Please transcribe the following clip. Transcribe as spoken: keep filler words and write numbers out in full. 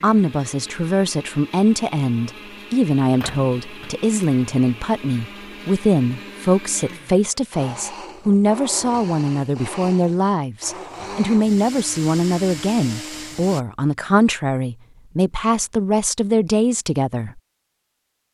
Omnibuses traverse it from end to end, even, I am told, to Islington and Putney. Within, folks sit face to face who never saw one another before in their lives, and who may never see one another again, or, on the contrary, may pass the rest of their days together.